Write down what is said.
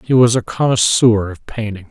He was a connoisseur of painting.